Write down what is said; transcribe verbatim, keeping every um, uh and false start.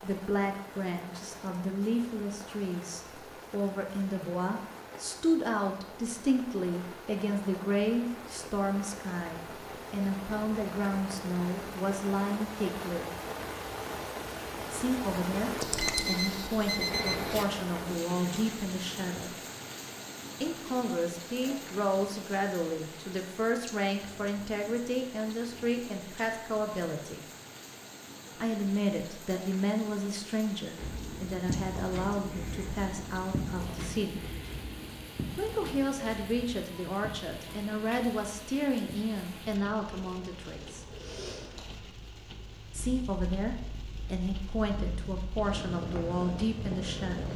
The black branches of the leafless trees over in the Bois stood out distinctly against the grey, stormy sky, and upon the ground snow was lying thickly. See over there? And he pointed to a portion of the wall deep in the shadow. Incongruous he rose gradually to the first rank for integrity, industry, and practical ability. I admitted that the man was a stranger, and that I had allowed him to pass out of the city. Twinkleheels had reached the orchard, and already was steering in and out among the trees. See over there? And he pointed to a portion of the wall deep in the shadow.